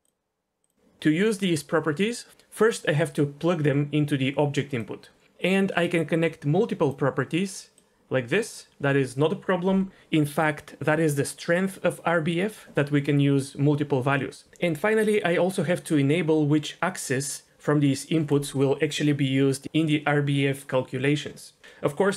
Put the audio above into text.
To use these properties, first I have to plug them into the object input. And I can connect multiple properties like this. That is not a problem. In fact, that is the strength of RBF, that we can use multiple values. And finally, I also have to enable which axis from these inputs will actually be used in the RBF calculations. Of course,